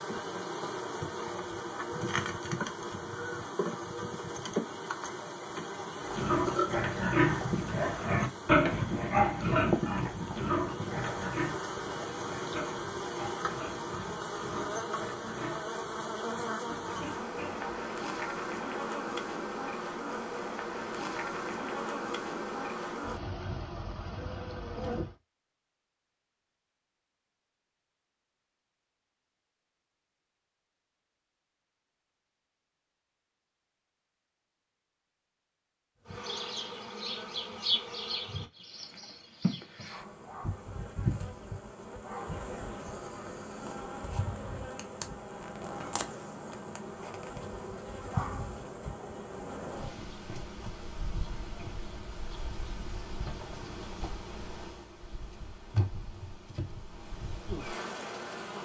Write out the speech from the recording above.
(no speech)